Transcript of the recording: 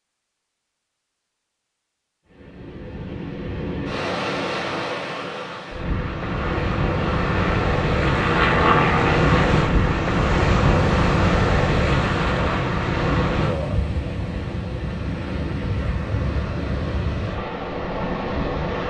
(no speech)